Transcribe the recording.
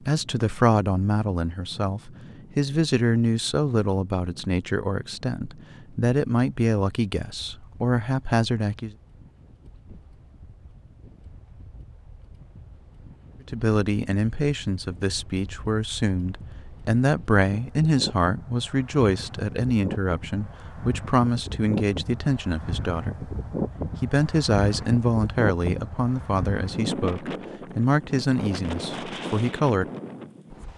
As to the fraud on Madeline herself, his visitor knew so little about its nature or extent that it might be a lucky guess, or a haphazard accusation. The irritability and impatience of this speech were assumed, and that Bray, in his heart, was rejoiced at any interruption which promised to engage the attention of his daughter. He bent his eyes involuntarily upon the father as he spoke, and marked his uneasiness, for he colored.